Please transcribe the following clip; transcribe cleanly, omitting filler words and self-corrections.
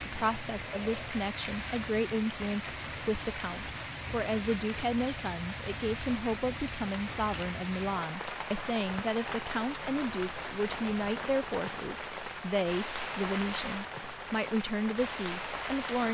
prospect of this connection had great influence with the Count, for as the Duke had no sons, it gave him hope of becoming sovereign of Milan, by saying that if the Count and the Duke were to unite their forces, they, the Venetians, might return to the sea, and Florence